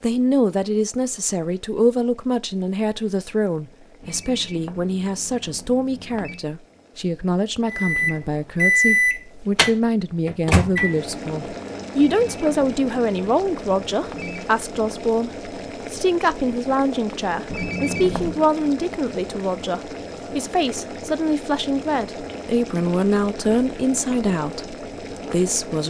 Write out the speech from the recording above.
They know that it is necessary to overlook much in an heir to the throne, especially when he has such a stormy character. She acknowledged my compliment by a curtsy, which reminded me again of the village ball. You don't suppose I would do her any wrong, Roger? Asked Osborne, sitting up in his lounging chair and speaking rather indignantly to Roger, his face suddenly flushing red. Apron were now turned inside out. This was